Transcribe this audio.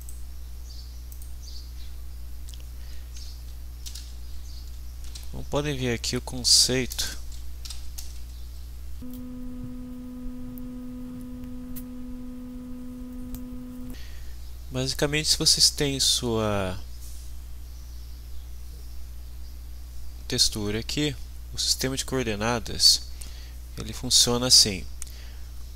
Como podem ver aqui, o conceito basicamente, se vocês têm sua textura aqui, o sistema de coordenadas ele funciona assim: